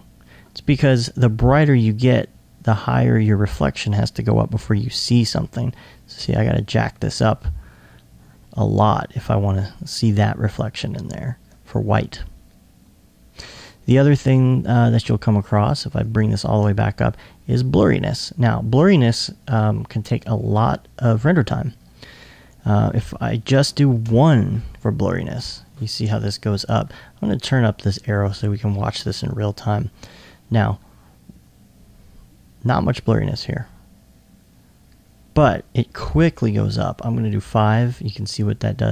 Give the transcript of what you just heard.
It's because the brighter you get, the higher your reflection has to go up before you see something. So see, I got to jack this up a lot if I want to see that reflection in there for white. The other thing that you'll come across, if I bring this all the way back up, is blurriness. Now, blurriness can take a lot of render time. If I just do 1 for blurriness, you see how this goes up. I'm going to turn up this arrow so we can watch this in real time. Now, not much blurriness here, but it quickly goes up. I'm going to do 5. You can see what that does.